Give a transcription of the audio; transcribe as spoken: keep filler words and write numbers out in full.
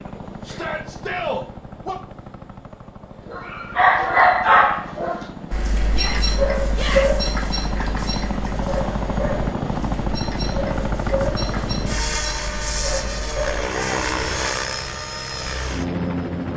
Stand still! What? Yes! Yes!